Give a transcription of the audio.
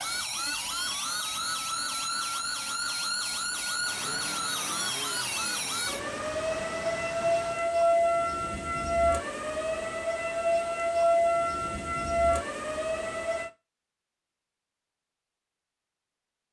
(no speech)